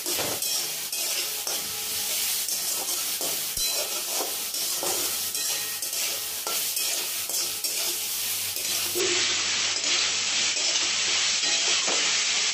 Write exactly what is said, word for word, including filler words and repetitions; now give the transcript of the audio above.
(no speech)